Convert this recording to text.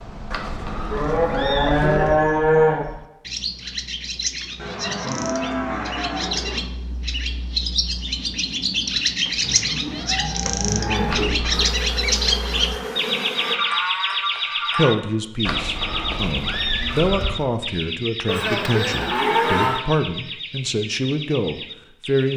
Held his peace. Bella coughed here to attract attention, begged pardon, and said she would go, fearing